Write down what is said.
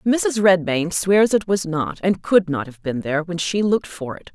Mrs. Redmayne swears it was not and could not have been there when she looked for it.